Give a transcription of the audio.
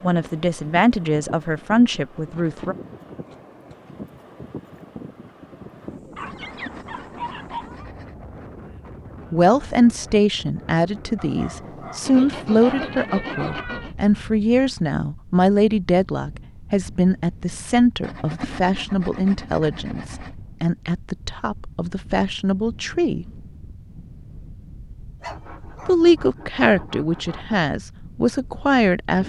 One of the disadvantages of her friendship with Ruth Wealth and station added to these soon floated her upward, and for years now my Lady Dedlock has been at the center of the fashionable intelligence and at the top of the fashionable tree. The legal character which it has was acquired after